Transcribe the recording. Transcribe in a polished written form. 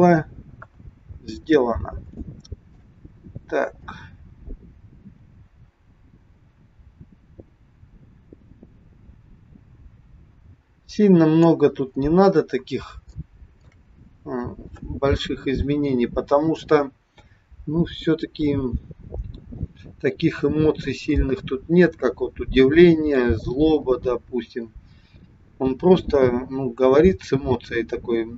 сделано. Так. Сильно много тут не надо таких больших изменений, потому что, ну, все-таки таких эмоций сильных тут нет, как вот удивление, злоба, допустим. Он просто, ну, говорит с эмоцией такой